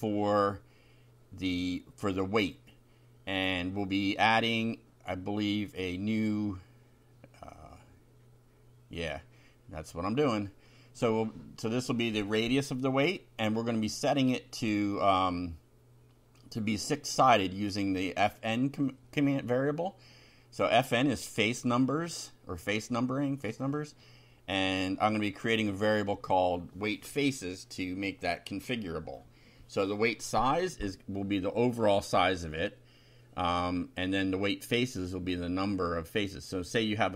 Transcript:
for the weight, and we'll be adding, I believe, a new that's what I'm doing. So this will be the radius of the weight, and we're going to be setting it to be 6-sided using the FN command variable. So FN is face numbers, or face numbers, and I'm going to be creating a variable called weight faces to make that configurable. So the weight size will be the overall size of it, and then the weight faces will be the number of faces. So say you have